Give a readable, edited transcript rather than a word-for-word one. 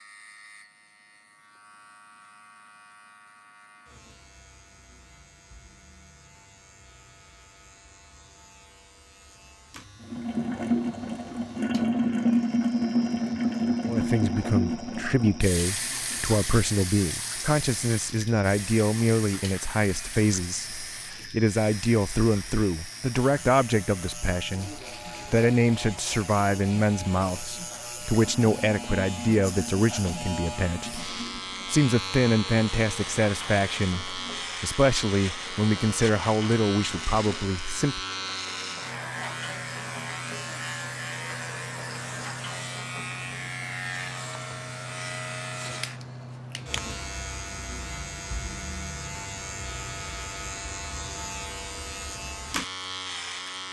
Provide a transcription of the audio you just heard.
Things become tributary to our personal being. Consciousness is not ideal merely in its highest phases. It is ideal through and through. The direct object of this passion, that a name should survive in men's mouths, to which no adequate idea of its original can be attached, seems a thin and fantastic satisfaction, especially when we consider how little we should probably simply